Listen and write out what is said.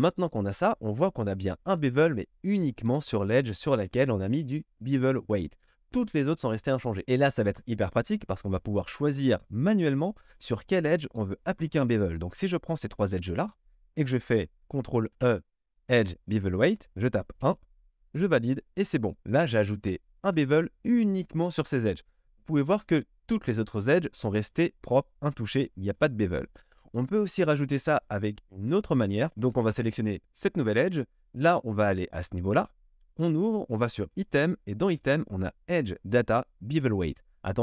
Maintenant qu'on a ça, on voit qu'on a bien un bevel, mais uniquement sur l'edge sur laquelle on a mis du bevel weight. Toutes les autres sont restées inchangées. Et là, ça va être hyper pratique parce qu'on va pouvoir choisir manuellement sur quel edge on veut appliquer un bevel. Donc, si je prends ces 3 edges-là et que je fais CTRL-E, edge, bevel weight, je tape 1, je valide et c'est bon. Là, j'ai ajouté un bevel uniquement sur ces edges. Vous pouvez voir que toutes les autres edges sont restées propres, intouchées, il n'y a pas de bevel. On peut aussi rajouter ça avec une autre manière. Donc, on va sélectionner cette nouvelle edge. Là, on va aller à ce niveau-là. On ouvre, on va sur Item et dans Item, on a Edge Data Bevel Weight.